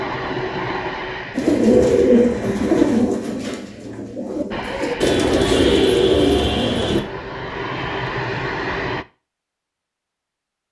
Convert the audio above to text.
(no speech)